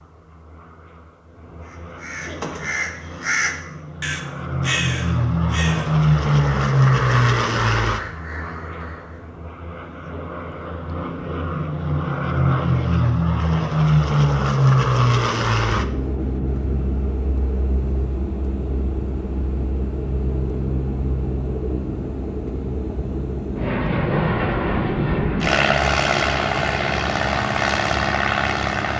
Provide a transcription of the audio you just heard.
(no speech)